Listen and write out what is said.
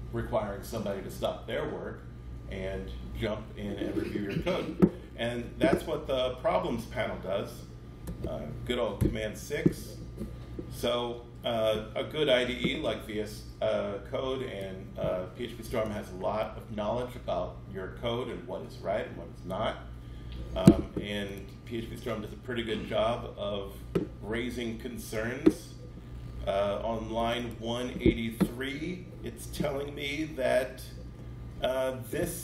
requiring somebody to stop their work and jump in and review your code. And that's what the problems panel does. Good old Command 6. So a good IDE like VS Code and PHP Storm has a lot of knowledge about your code and what is right and what is not. And PHP Storm does a pretty good job of raising concerns. On line 183, it's telling me that this